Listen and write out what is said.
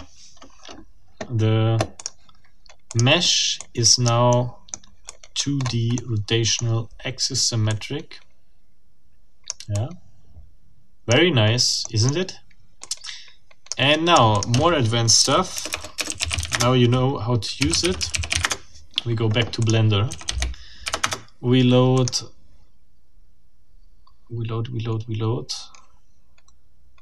the mesh is now 2D rotational axis symmetric. Yeah, very nice, isn't it? And now more advanced stuff. Now you know how to use it. We go back to Blender. We load.